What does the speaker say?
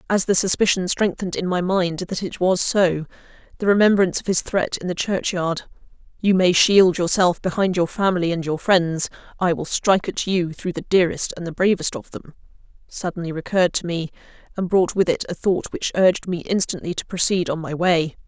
As the suspicion strengthened in my mind that it was so, the remembrance of his threat in the churchyard, "You may shield yourself behind your family and your friends, I will strike at you through the dearest and the bravest of them," suddenly recurred to me, and brought with it a thought which urged me instantly to proceed on my way.